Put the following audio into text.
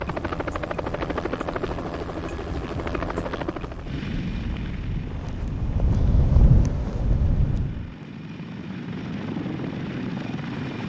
(no speech)